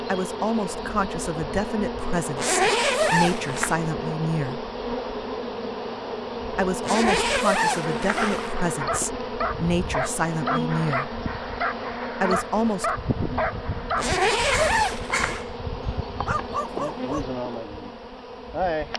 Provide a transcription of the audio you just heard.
I was almost conscious of a definite presence, nature silently near. I was almost conscious of a definite presence, nature silently near. I was almost... Hi.